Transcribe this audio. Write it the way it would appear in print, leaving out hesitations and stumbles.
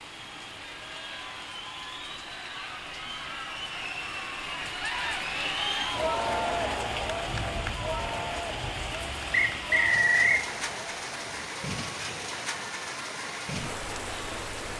(no speech)